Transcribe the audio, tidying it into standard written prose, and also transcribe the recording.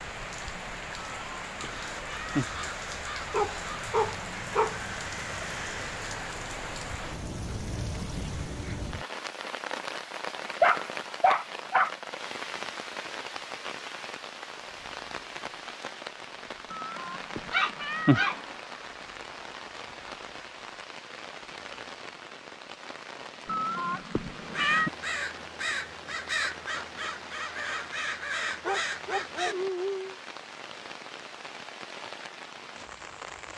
(no speech)